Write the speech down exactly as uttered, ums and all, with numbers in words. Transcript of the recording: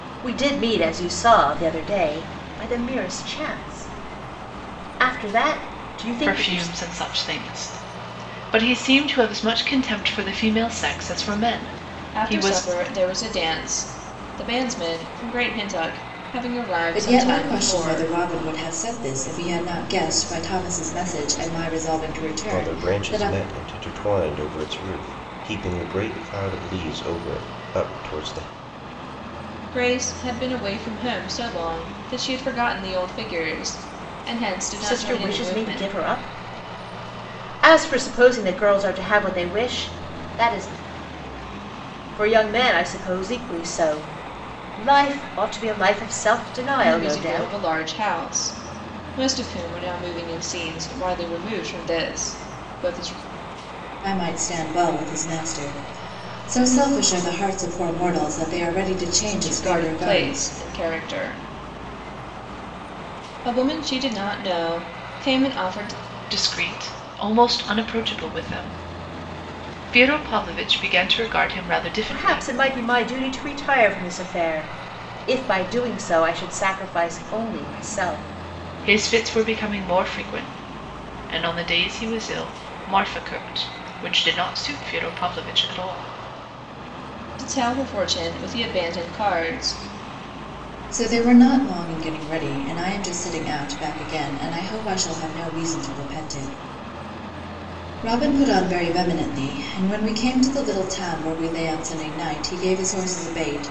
We did meet, as you saw the other day, by the merest chance. After that, do you think... Perfumes and such things. But he seemed to have as much contempt for the female sex as for men. After he was... supper, there was a dance. The bandsmen from Great Hintock having arrived but yet my question before. Whether Robin would have said this if he had not guessed by Thomas's message and my resolving to return. While the branches met and intertwined over its roof, heaping a great cloud of leaves over it, up towards the... Grace had been away from home so long that she had forgotten the old figures, and hence did not Sister wishes me to give her up? As for supposing that girls are to have what they wish, that is... For young men, I suppose, equally so. Life ought to be a life of self-denial, no doubt. Of a large house, most of whom were now moving in scenes widely removed from this. Both his... I might stand well with his master. So selfish are the hearts of poor mortals that they are ready to change its guarded place and character. A woman she did not know came and offered, discreet, almost unapproachable with them. Fyodor Pavlovitch began to regard him rather differently. Perhaps it might be my duty to retire from this affair, if by doing so I should sacrifice only myself. His fits were becoming more frequent, and on the days he was ill, Marfa cooked, which did not suit Fyodor Pavlovitch at all. To tell her fortune with the abandoned cards. So they were not long in getting ready, and I am just sitting out back again, and I hope I shall have no reason to repent it. Robin put on very vehemently, and when we came to the little town where we lay on Sunday night, he gave his horses a bait,